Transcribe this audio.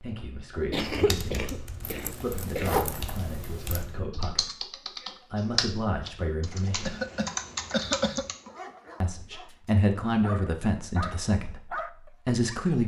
Thank you, Miss Green. Flipping the dog of the planet to his left coat pocket. I'm much obliged by your information. Passage, and had climbed over the fence into the second. As is clearly